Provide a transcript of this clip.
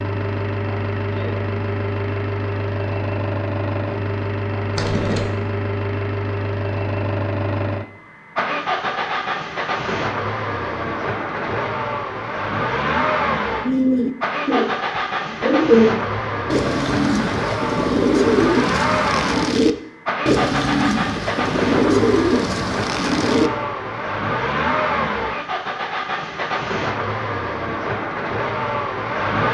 (no speech)